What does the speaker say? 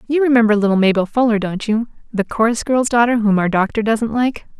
You remember little Mabel Fuller, don't you? The chorus girl's daughter whom our doctor doesn't like?